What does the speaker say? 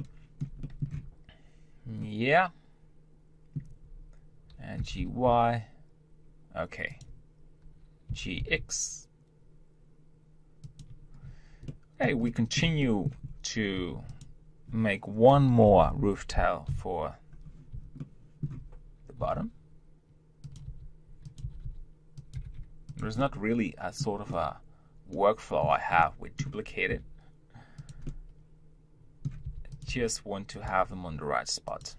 Yeah. And GY. Okay. GX. Okay, we continue to make one more roof tile for the bottom. There's not really a sort of a workflow I have with duplicated. I just want to have them on the right spot.